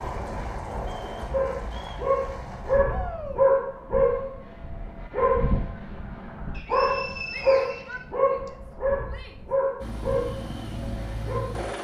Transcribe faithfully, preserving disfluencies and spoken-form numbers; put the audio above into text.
(no speech)